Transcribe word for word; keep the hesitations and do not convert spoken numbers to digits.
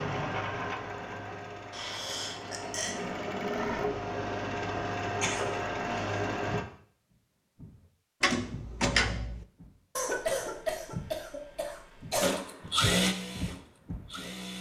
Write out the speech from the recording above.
(no speech)